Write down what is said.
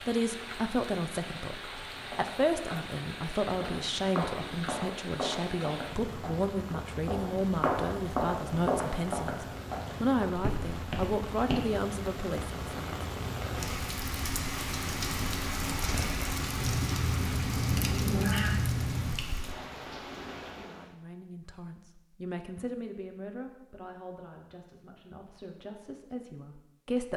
That is, I felt that on second thought. At first, Aunt Emmy, I thought I would be ashamed to offer Miss Mitchell a shabby old book worn with much reading and all marked over with Father's notes and pencils. When I arrived there, I walked right into the arms of a police officer. Raining in torrents. You may consider me to be a murderer, but I hold that I am just as much an officer of justice as you are. Guess that